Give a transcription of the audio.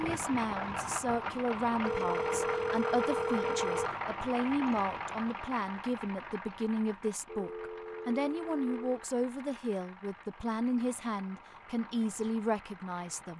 Various mounds, circular ramparts and other features are plainly marked on the plan given at the beginning of this book, and anyone who walks over the hill with the plan in his hand can easily recognise them.